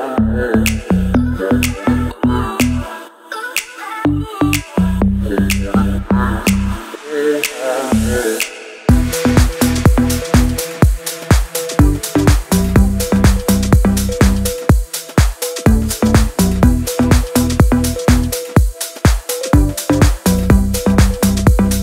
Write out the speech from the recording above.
(no speech)